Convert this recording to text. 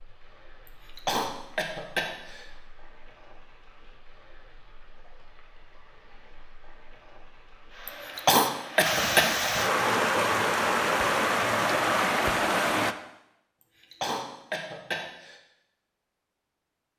(no speech)